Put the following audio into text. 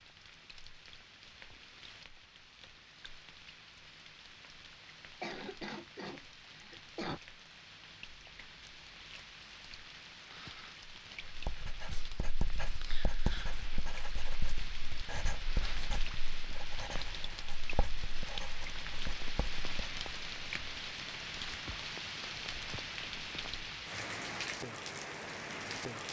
Still, still.